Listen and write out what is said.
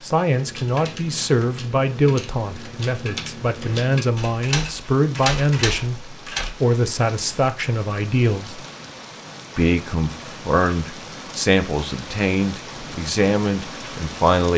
Science cannot be served by dilettante methods, but demands a mind spurred by ambition or the satisfaction of ideals. B. Confirmed samples obtained, examined, and finally